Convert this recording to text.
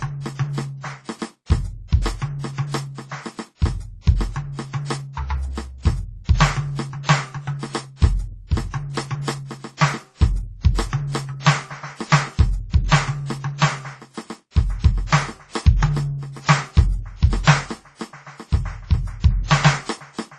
(no speech)